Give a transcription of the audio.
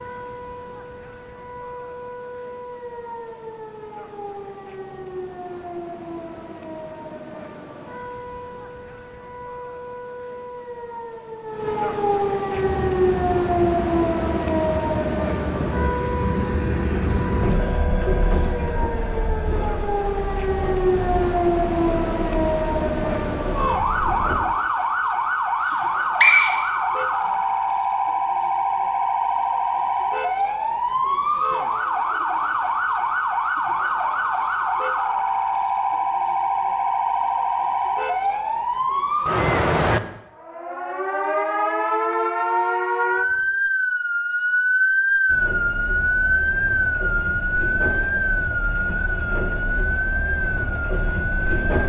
(no speech)